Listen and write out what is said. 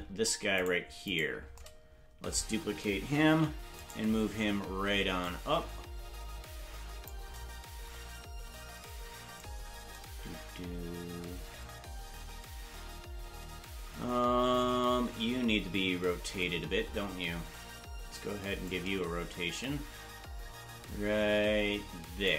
this guy right here. Let's duplicate him and move him right on up. You need to be rotated a bit, don't you? Let's go ahead and give you a rotation. Right there.